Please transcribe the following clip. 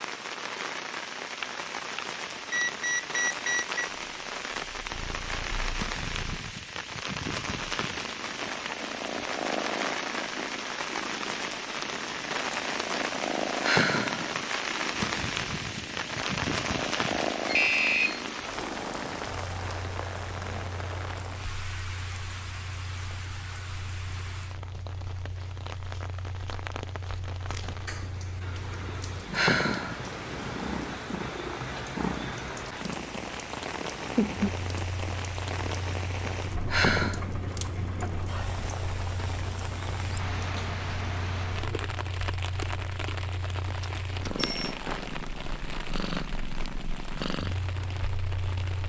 (no speech)